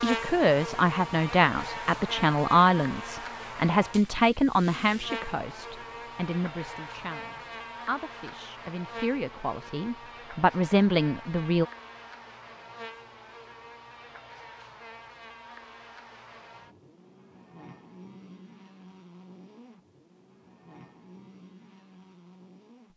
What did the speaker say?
It occurs, I have no doubt, at the Channel Islands, and has been taken on the Hampshire coast and in the Bristol Channel. Other fish of inferior quality, but resembling the real